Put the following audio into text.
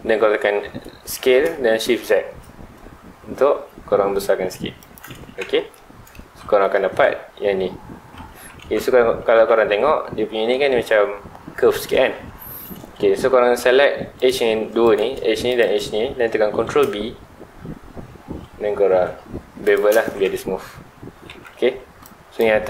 Dan korang tekan scale dan shift Z untuk korang besarkan sikit. Ok, so korang akan dapat yang ni. Ok, so kalau korang tengok dia punya ni kan dia macam curve sikit kan. Ok, so korang select edge yang dua ni, edge ni dan edge ni, dan tekan Ctrl B dan korang bevel lah biar dia smooth. Ok, so yang atas